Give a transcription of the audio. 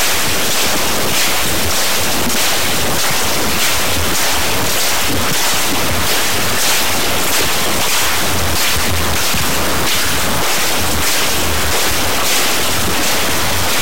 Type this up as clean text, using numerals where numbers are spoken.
(no speech)